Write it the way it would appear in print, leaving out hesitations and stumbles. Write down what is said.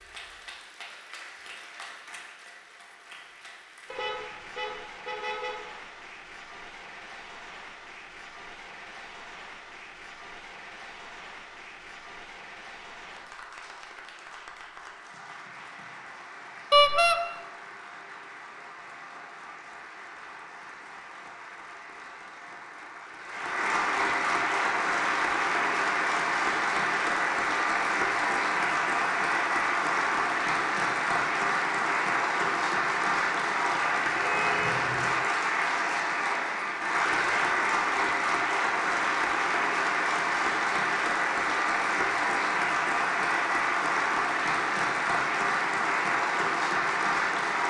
(no speech)